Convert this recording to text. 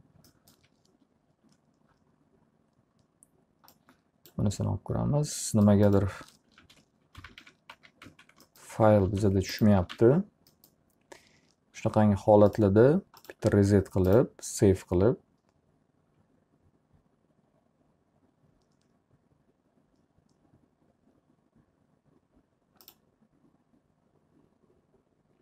Bunisini olib ko'ramiz. Nimagadir fayl bizda tushmayapti. Shunaqangi holatlarda bitta reset qilib, save qilib